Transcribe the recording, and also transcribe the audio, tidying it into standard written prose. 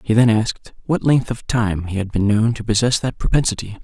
He then asked what length of time he had been known to possess that propensity.